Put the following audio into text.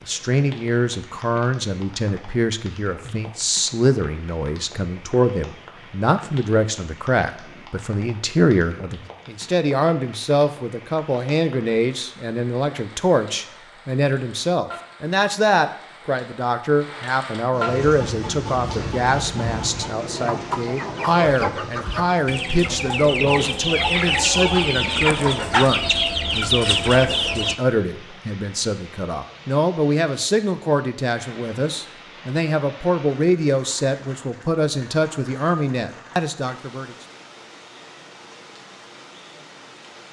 The straining ears of Carnes and Lieutenant Pierce could hear a faint slithering noise coming toward them, not from the direction of the crack, but from the interior of the... Instead, he armed himself with a couple of hand grenades and an electric torch and entered himself. "And that's that," cried the doctor, half an hour later as they took off their gas masks outside the cave. Higher and higher in pitch the note rose until it ended suddenly in a gurgling grunt, as though the breath which uttered it had been suddenly cut off. "No, but we have a signal corps detachment with us, and they have a portable radio set which will put us in touch with the Army net." That is Dr. Burdick's.